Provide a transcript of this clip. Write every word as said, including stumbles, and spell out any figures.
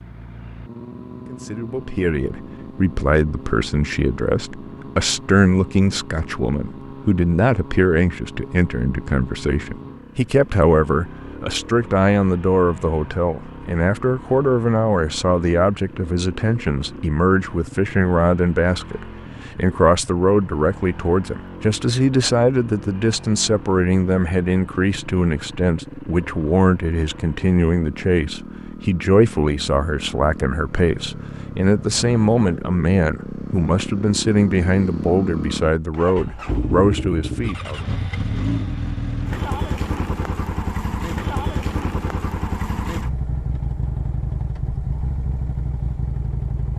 "Considerable period," replied the person she addressed, a stern-looking Scotchwoman, who did not appear anxious to enter into conversation. He kept, however, a strict eye on the door of the hotel, and after a quarter of an hour saw the object of his attentions emerge with fishing rod and basket, and cross the road directly towards him. Just as he decided that the distance separating them had increased to an extent which warranted his continuing the chase, he joyfully saw her slacken her pace, and at the same moment a man, who must have been sitting behind a boulder beside the road, rose to his feet.